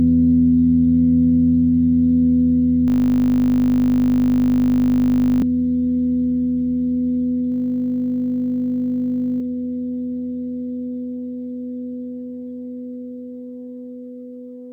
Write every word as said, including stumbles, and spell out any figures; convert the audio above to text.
(no speech)